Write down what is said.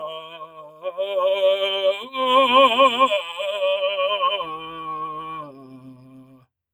(no speech)